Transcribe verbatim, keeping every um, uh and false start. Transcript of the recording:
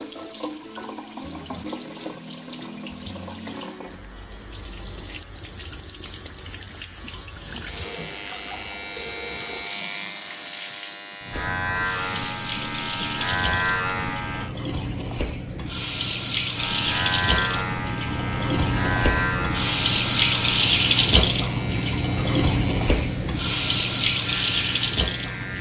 (no speech)